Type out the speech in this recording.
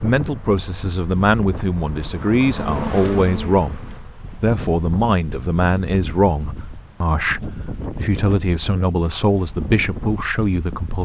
The mental processes of the man with whom one disagrees are always wrong. Therefore the mind of the man is wrong. Harsh. The futility of so noble a soul as the bishop will show you the compulsion